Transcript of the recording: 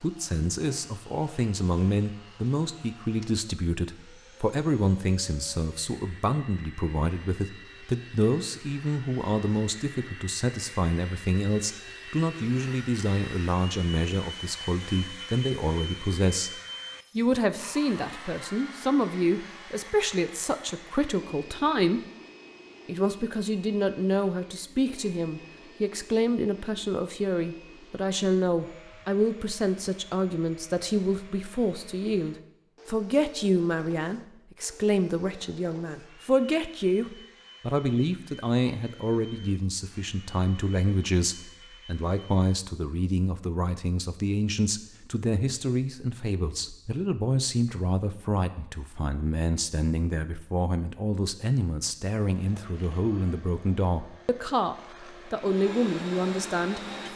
Good sense is, of all things among men, the most equally distributed, for everyone thinks himself so abundantly provided with it that those even who are the most difficult to satisfy in everything else do not usually desire a larger measure of this quality than they already possess. You would have seen that person, some of you, especially at such a critical time. It was because you did not know how to speak to him, he exclaimed in a passion of fury. But I shall know. I will present such arguments that he will be forced to yield. Forget you, Marianne, exclaimed the wretched young man. Forget you! But I believed that I had already given sufficient time to languages, and likewise to the reading of the writings of the ancients, to their histories and fables. The little boy seemed rather frightened to find a man standing there before him and all those animals staring in through the hole in the broken door. The carp, the only woman you understand.